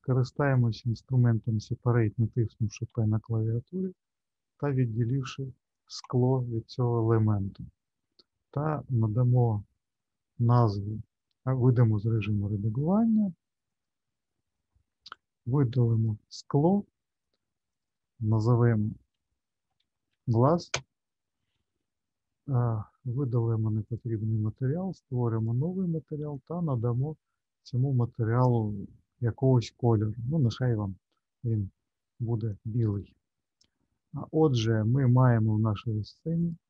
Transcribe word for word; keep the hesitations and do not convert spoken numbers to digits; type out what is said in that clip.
Користаємось інструментом Separate, натиснувши P на клавіатурі та відділивши скло від цього елементу. Та надамо назву, вийдемо з режиму редагування, видалимо скло, назовемо глаз, видалимо непотрібний матеріал, створимо новий матеріал та надамо цьому матеріалу якогось кольору. Ну, нехай вам він буде білий. А отже, ми маємо в нашій сцені